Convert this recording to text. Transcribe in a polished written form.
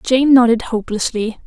Jane nodded hopelessly.